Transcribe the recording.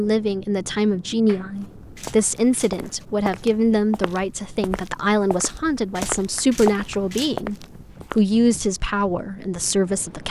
living in the time of genii. This incident would have given them the right to think that the island was haunted by some supernatural being who used his power in the service of the